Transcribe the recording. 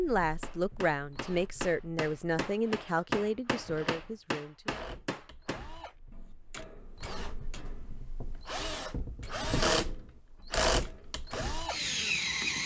last look round to make certain there was nothing in the calculated disorder of his room to...